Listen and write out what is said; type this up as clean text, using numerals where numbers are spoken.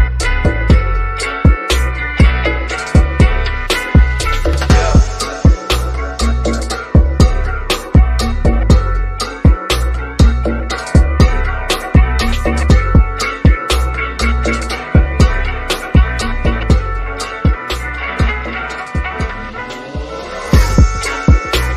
(no speech)